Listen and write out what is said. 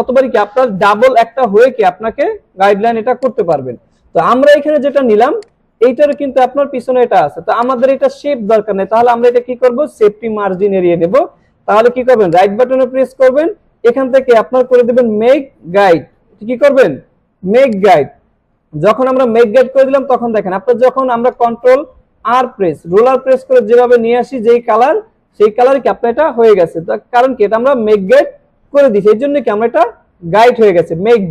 কতবারই কি আপনার ডাবল একটা হয়ে কি আপনাকে গাইডলাইন এটা করতে পারবেন। তো আমরা এখানে যেটা নিলাম এইটারও কিন্তু আপনার পিছনে এটা আছে, তো আমাদের এটা শেপ দরকার নেই, তাহলে আমরা এটা কি করব সেফটি মার্জিন এরিয়া দেব। তাহলে কি করবেন রাইট বাটনে প্রেস করবেন, এখান থেকে আপনার করে দিবেন মেক গাইড। কি করবেন মেক গাইড। যখন আমরা মেক গাইড করে দিলাম তখন দেখেন আপনার যখন আমরা কন্ট্রোল আর প্রেস রোলার প্রেস করে যেভাবে নিয়ে আসি যেই কালার সেই কালার কি আপনার এটা হয়ে গেছে, কারণ কি এটা আমরা মেক গাইড করে দিয়েছি, এই জন্য কি আমরা এটা গাইড হয়ে গেছে মেক